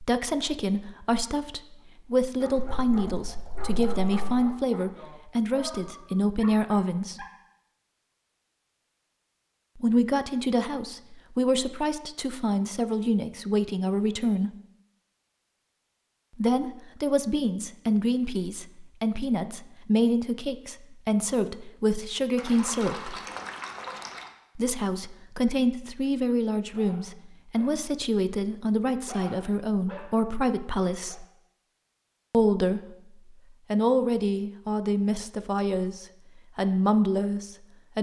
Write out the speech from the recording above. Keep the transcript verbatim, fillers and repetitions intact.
Ducks and chicken are stuffed with little pine needles to give them a fine flavor and roasted in open-air ovens. When we got into the house, we were surprised to find several eunuchs waiting our return. Then there was beans and green peas and peanuts made into cakes and served with sugarcane syrup. This house contained three very large rooms and was situated on the right side of her own or private palace. Older, and already are they mystifiers and mumblers